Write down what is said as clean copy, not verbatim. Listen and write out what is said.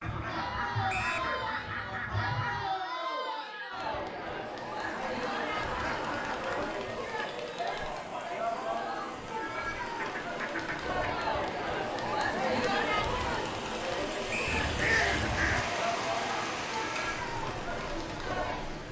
(no speech)